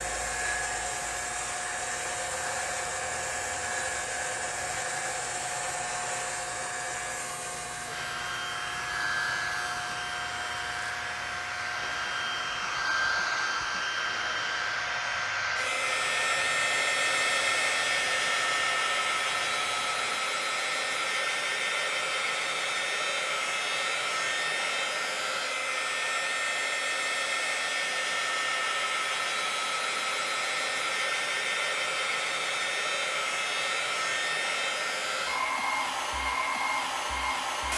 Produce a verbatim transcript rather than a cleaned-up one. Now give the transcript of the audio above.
(no speech)